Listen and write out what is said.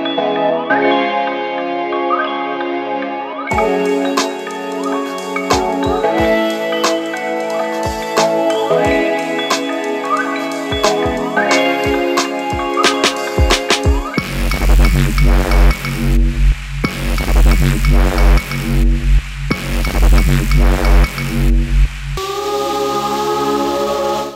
(no speech)